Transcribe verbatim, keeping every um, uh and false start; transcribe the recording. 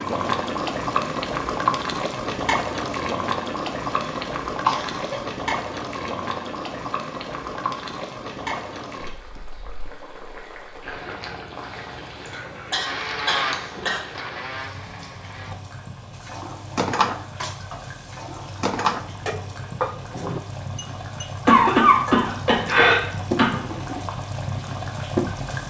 (no speech)